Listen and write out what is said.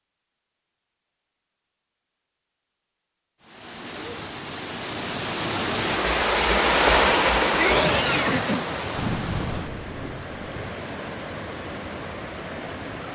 (no speech)